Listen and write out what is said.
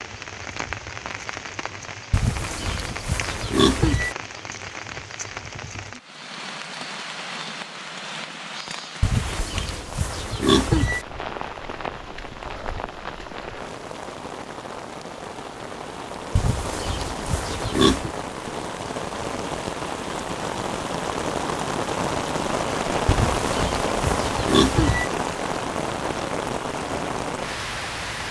(no speech)